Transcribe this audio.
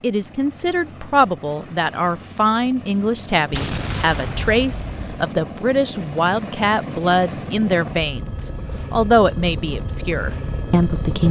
It is considered probable that our fine English tabbies have a trace of the British wildcat blood in their veins, although it may be obscure.